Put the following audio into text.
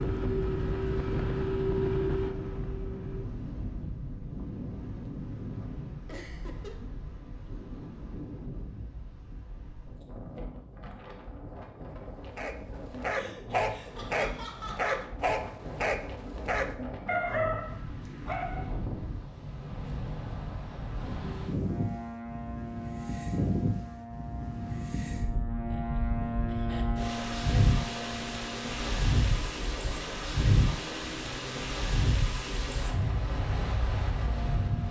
(no speech)